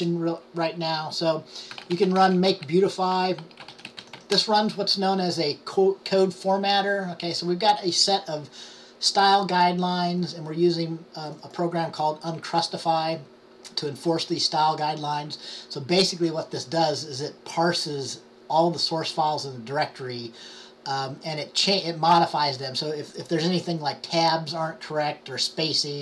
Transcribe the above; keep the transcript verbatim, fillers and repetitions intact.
right now. So you can run Make Beautify. This runs what's known as a code formatter. Okay, so we've got a set of style guidelines, and we're using um, a program called Uncrustify to enforce these style guidelines. So basically what this does is it parses all the source files in the directory, um, and it, cha it modifies them. So if, if there's anything like tabs aren't correct or spacing